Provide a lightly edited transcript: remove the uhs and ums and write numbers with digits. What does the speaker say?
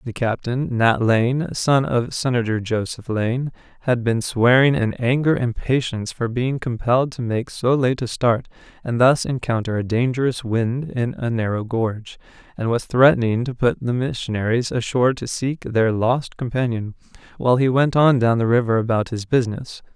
The captain, Nat Lane, son of Senator Joseph Lane, had been swearing in anger and impatience for being compelled to make so late a start, and thus encounter a dangerous wind in a narrow gorge, and was threatening to put the missionaries ashore to seek their lost companion, while he went on down the river about his business.